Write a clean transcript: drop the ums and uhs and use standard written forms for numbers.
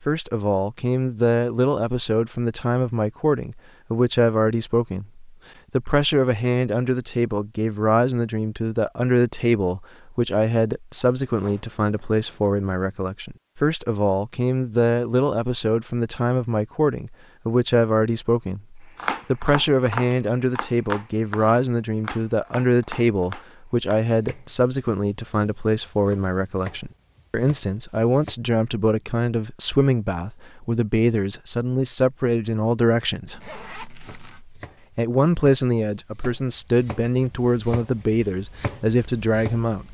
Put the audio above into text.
First of all came the little episode from the time of my courting, of which I have already spoken. The pressure of a hand under the table gave rise in the dream to the under the table, which I had subsequently to find a place for in my recollection. First of all came the little episode from the time of my courting, of which I have already spoken. The pressure of a hand under the table gave rise in the dream to the under the table, which I had subsequently to find a place for in my recollection. For instance, I once dreamt about a kind of swimming bath where the bathers suddenly separated in all directions. At one place on the edge, a person stood bending towards one of the bathers as if to drag him out.